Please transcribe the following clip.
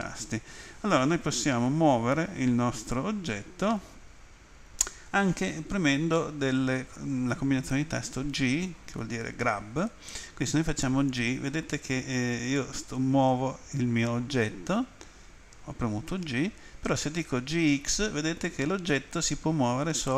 tasti. Allora noi possiamo muovere il nostro oggetto anche premendo la combinazione di tasto G, che vuol dire grab. Quindi se noi facciamo G, vedete che io muovo il mio oggetto, ho premuto G, però se dico GX vedete che l'oggetto si può muovere solo